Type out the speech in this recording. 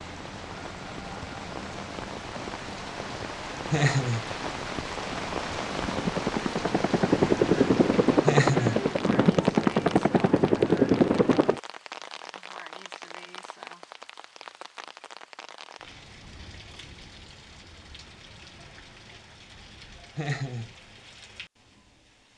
(no speech)